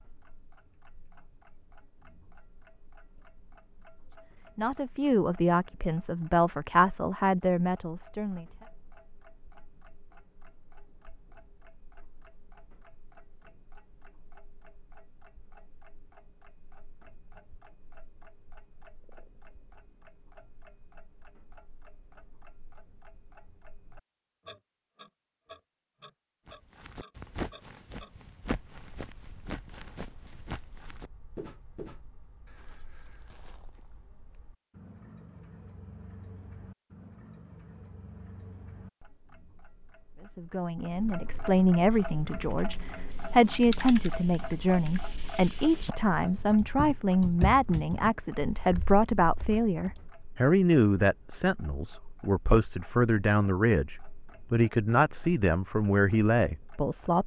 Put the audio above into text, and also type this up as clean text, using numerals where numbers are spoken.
Not a few of the occupants of Belpher Castle had their metals sternly tested. Of going in and explaining everything to George, had she attempted to make the journey, and each time some trifling, maddening accident had brought about failure. Harry knew that sentinels were posted further down the ridge, but he could not see them from where he lay. Slop